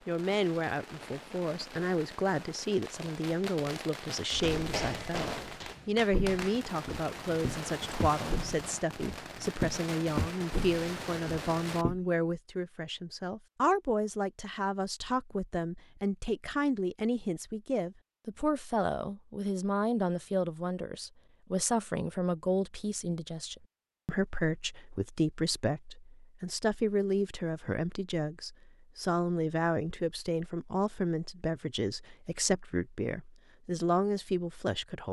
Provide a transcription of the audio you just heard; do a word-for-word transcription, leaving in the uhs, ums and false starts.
Your men were out in full force, and I was glad to see that some of the younger ones looked as ashamed as I felt. You never hear me talk about clothes and such twaddle, said Stuffy, suppressing a yawn and feeling for another bonbon wherewith to refresh himself. Our boys like to have us talk with them and take kindly any hints we give. The poor fellow, with his mind on the field of wonders, was suffering from a gold piece indigestion. Her perch with deep respect, and Stuffy relieved her of her empty jugs, solemnly vowing to abstain from all fermented beverages except root beer, as long as feeble flesh could hold.